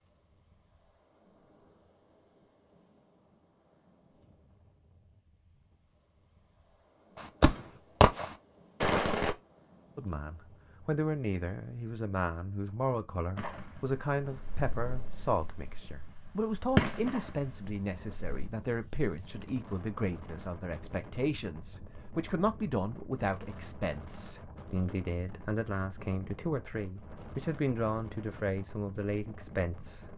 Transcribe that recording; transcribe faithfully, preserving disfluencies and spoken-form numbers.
Good man. When they were neither, he was a man whose moral colour was a kind of pepper and salt mixture. But it was thought indispensably necessary that their appearance should equal the greatness of their expectations, which could not be done without expense. Things he did, and at last came to two or three, which had been drawn to defray some of the late expense.